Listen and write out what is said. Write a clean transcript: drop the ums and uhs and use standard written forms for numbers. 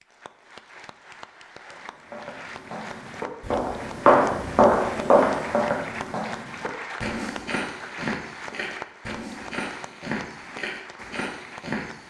(no speech)